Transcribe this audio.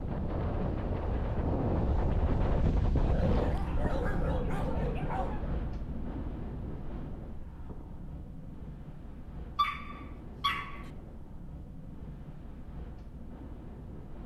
(no speech)